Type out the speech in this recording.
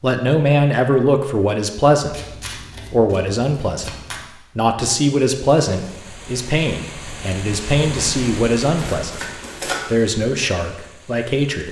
Let no man ever look for what is pleasant, or what is unpleasant. Not to see what is pleasant is pain, and it is pain to see what is unpleasant. There is no shark like hatred.